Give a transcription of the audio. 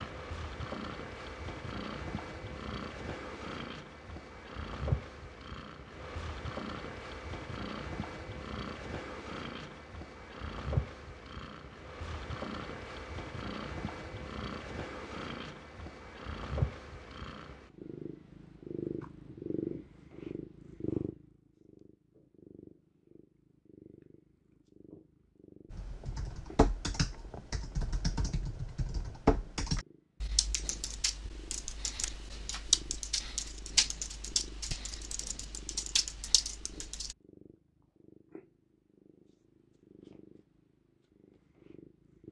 (no speech)